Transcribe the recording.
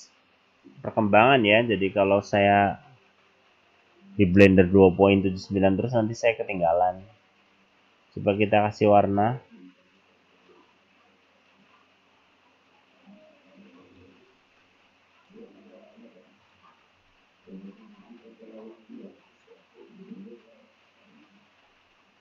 perkembangan ya. Jadi kalau saya di Blender 2.79 terus nanti saya ketinggalan. Coba kita kasih warna.